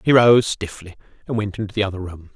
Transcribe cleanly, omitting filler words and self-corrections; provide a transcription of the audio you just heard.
He rose stiffly and went into the other room.